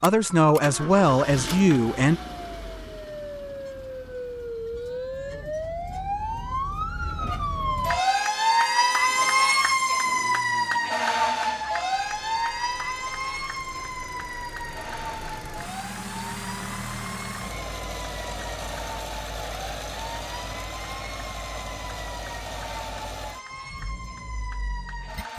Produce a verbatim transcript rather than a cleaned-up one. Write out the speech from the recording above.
Others know as well as you and